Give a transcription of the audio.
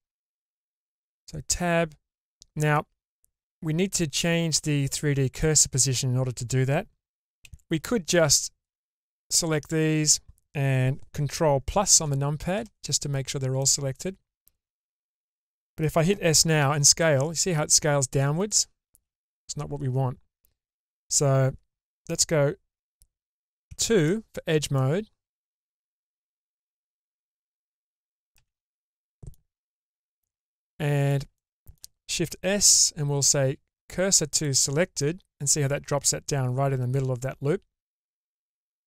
So tab. Now we need to change the 3D cursor position in order to do that. We could just select these and Control+ on the numpad just to make sure they're all selected. But if I hit S now and scale, you see how it scales downwards? It's not what we want. So let's go 2 for edge mode. And Shift S and we'll say cursor to selected and see how that drops that down right in the middle of that loop.